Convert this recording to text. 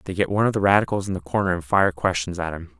They get one of the radicals in the corner and fire questions at him.